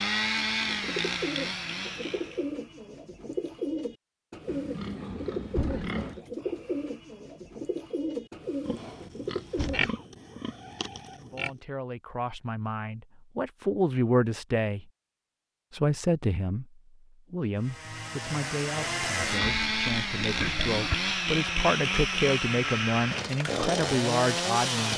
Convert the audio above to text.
Voluntarily crossed my mind. What fools we were to stay. So I said to him, William, it's my day out today, chance to make him throw, but his partner took care to make him run an incredibly large odd man